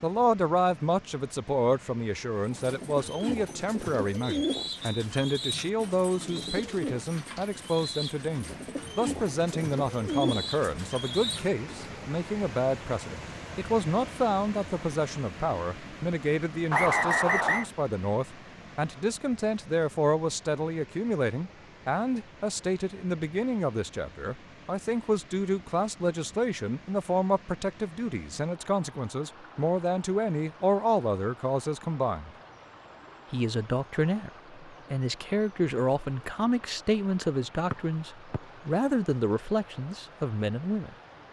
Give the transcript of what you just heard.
The law derived much of its support from the assurance that it was only a temporary measure and intended to shield those whose patriotism had exposed them to danger, thus presenting the not uncommon occurrence of a good case making a bad precedent. It was not found that the possession of power mitigated the injustice of its use by the North, and discontent therefore was steadily accumulating, and, as stated in the beginning of this chapter, I think was due to class legislation in the form of protective duties and its consequences more than to any or all other causes combined. He is a doctrinaire, and his characters are often comic statements of his doctrines rather than the reflections of men and women.